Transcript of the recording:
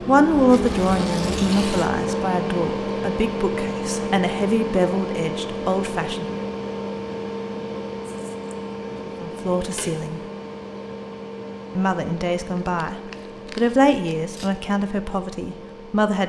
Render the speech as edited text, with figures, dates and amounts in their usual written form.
One wall of the drawing room is monopolised by a door, a big bookcase, and a heavy beveled-edged, old-fashioned from floor to ceiling. Mother in days gone by, but of late years, on account of her poverty, Mother had